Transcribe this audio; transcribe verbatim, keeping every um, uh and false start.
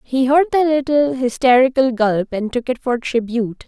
He heard the little hysterical gulp and took it for tribute.